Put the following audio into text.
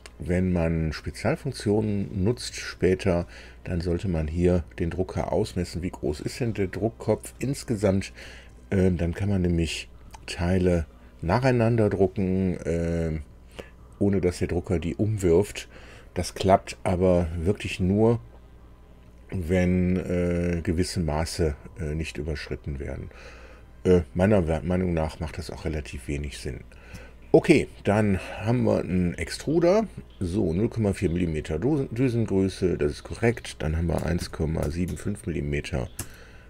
Wenn man Spezialfunktionen nutzt später, dann sollte man hier den Drucker ausmessen. Wie groß ist denn der Druckkopf insgesamt? Dann kann man nämlich Teile nacheinander drucken, ohne dass der Drucker die umwirft. Das klappt aber wirklich nur, wenn gewisse Maße nicht überschritten werden. Meiner Meinung nach macht das auch relativ wenig Sinn. Okay, dann haben wir einen Extruder, so 0,4 mm Düsengröße, das ist korrekt. Dann haben wir 1,75 mm